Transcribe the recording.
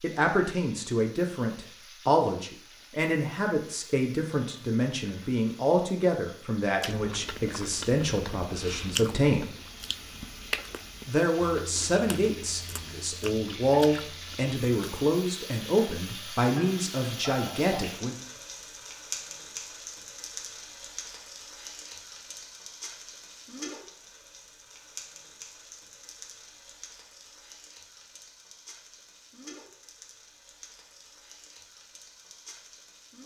It appertains to a different ology and inhabits a different dimension of being altogether from that in which existential propositions obtain. There were 7 gates in this old wall, and they were closed and opened by means of gigantic windows.